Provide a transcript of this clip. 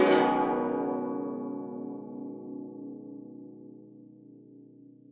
(no speech)